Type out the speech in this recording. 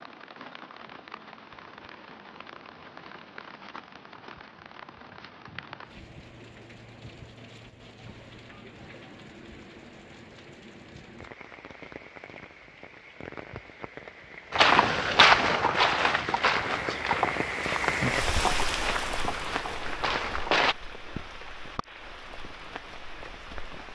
(no speech)